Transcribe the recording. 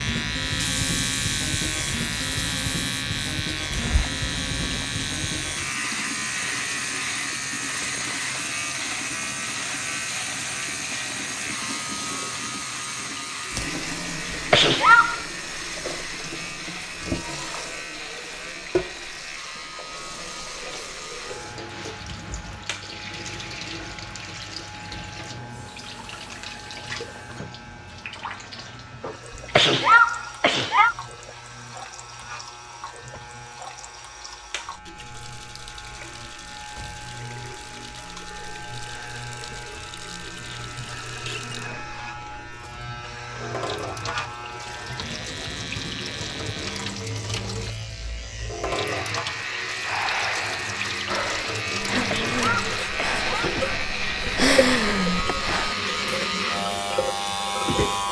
(no speech)